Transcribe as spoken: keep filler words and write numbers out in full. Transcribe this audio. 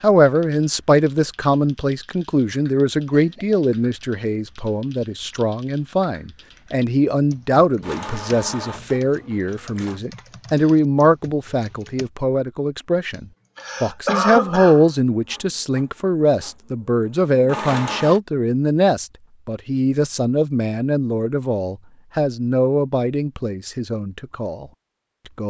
However, in spite of this commonplace conclusion, there is a great deal in Mister Hay's poem that is strong and fine, and he undoubtedly possesses a fair ear for music and a remarkable faculty of poetical expression. Foxes have holes in which to slink for rest, the birds of air find shelter in the nest, but he, the Son of Man and Lord of all, has no abiding place his own to call. Go